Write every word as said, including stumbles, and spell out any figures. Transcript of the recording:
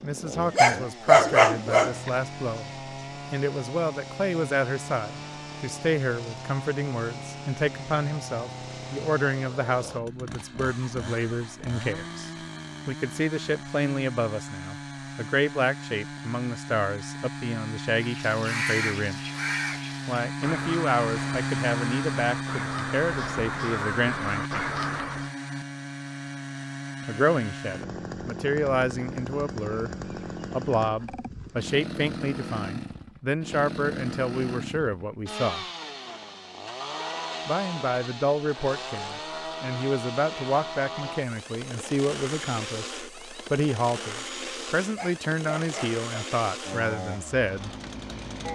Missus Hawkins was prostrated by this last blow, and it was well that Clay was at her side, to stay her with comforting words, and take upon himself the ordering of the household with its burdens of labors and cares. We could see the ship plainly above us now, a gray-black shape among the stars up beyond the shaggy tower and crater rim. Why, in a few hours I could have Anita back to the comparative safety of the Grantline. A growing shadow, materializing into a blur, a blob, a shape faintly defined, then sharper until we were sure of what we saw. By and by the dull report came, and he was about to walk back mechanically and see what was accomplished, but he halted, presently turned on his heel and thought, rather than said,